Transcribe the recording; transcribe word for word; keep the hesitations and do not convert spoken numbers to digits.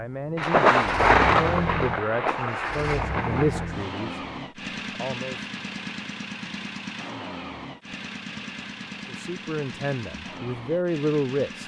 By managing these, according to the directions furnished in this treatise, almost to superintend them with very little risk,